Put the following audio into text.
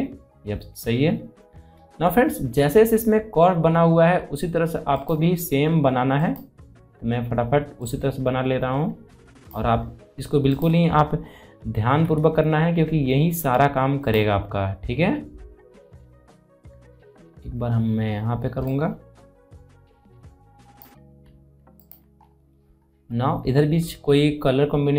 Yup सही है। ना फ्रेंड्स जैसे इसमें कर्व बना हुआ है उसी तरह से आपको भी सेम बनाना है। तो मैं फटाफट उसी तरह से बना ले रहा हूँ और आप इसको बिल्कुल ही आप ध्यानपूर्वक करना है क्योंकि यही सारा काम करेगा आपका, ठीक है। एक बार मैं यहाँ पे करूँगा। नाउ इधर भी कोई कलर कॉम्बिनेशन